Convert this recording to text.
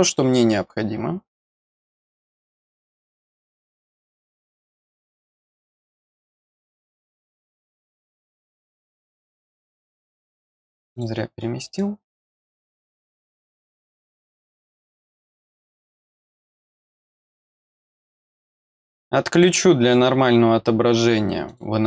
что мне необходимо. Не зря переместил. Отключу для нормального отображения в